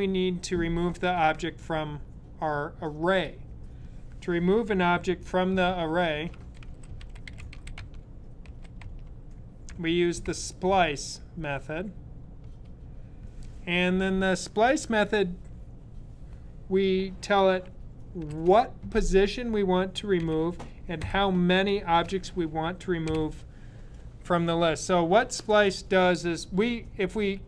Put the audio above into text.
we need to remove the object from our array. To remove an object from the array, we use the splice method. And then the splice method, we tell it what position we want to remove and how many objects we want to remove from the list. So what splice does is if we